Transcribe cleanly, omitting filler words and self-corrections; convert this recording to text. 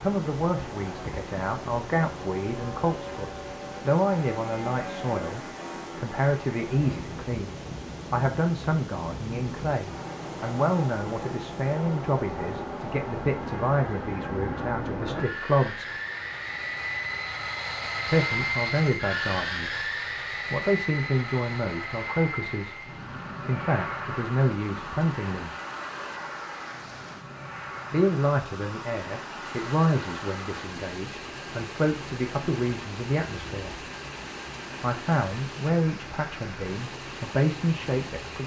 Some of the worst weeds to get out are goutweed and coltsfoot. Though I live on a light soil, comparatively easy to clean, I have done some gardening in clay, and well know what a despairing job it is to get the bits of either of these roots out of the stiff clods. Pheasants are very bad gardeners. What they seem to enjoy most are crocuses. In fact, it is no use planting them. Being lighter than the air, it rises when disengaged and floats to the upper regions of the atmosphere. I found, where each patch had been, a basin-shaped